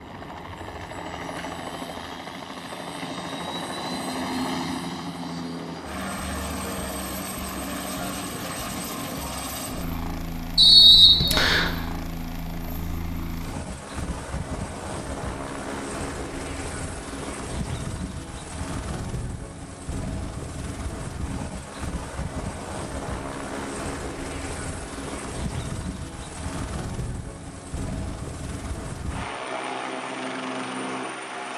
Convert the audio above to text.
(no speech)